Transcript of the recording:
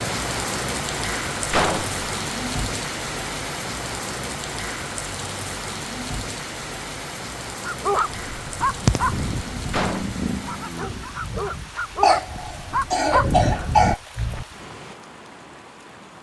(no speech)